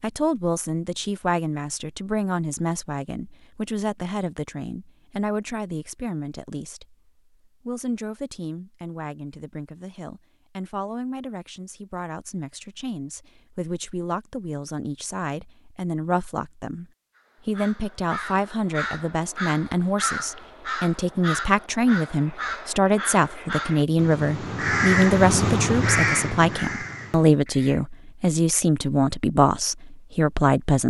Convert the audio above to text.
I told Wilson, the chief wagon master, to bring on his mess wagon, which was at the head of the train, and I would try the experiment at least. Wilson drove the team and wagon to the brink of the hill, and following my directions he brought out some extra chains, with which we locked the wheels on each side, and then rough-locked them. He then picked out 500 of the best men and horses, and taking his pack train with him, started south for the Canadian River, leaving the rest of the troops at the supply camp. "I'll leave it to you, as you seem to want to be boss," he replied pleasantly.